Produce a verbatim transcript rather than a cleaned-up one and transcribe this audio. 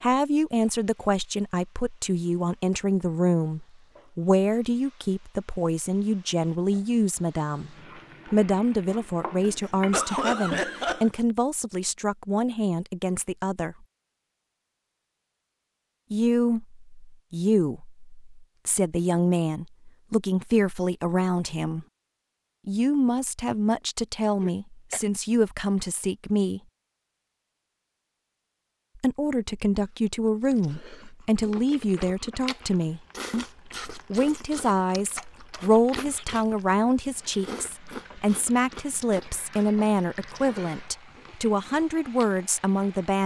Have you answered the question I put to you on entering the room? Where do you keep the poison you generally use, Madame? Madame de Villefort raised her arms to heaven and convulsively struck one hand against the other. You, you, said the young man, looking fearfully around him. You must have much to tell me, since you have come to seek me. An order to conduct you to a room, and to leave you there to talk to me. Winked his eyes, rolled his tongue around his cheeks, and smacked his lips in a manner equivalent to a hundred words among the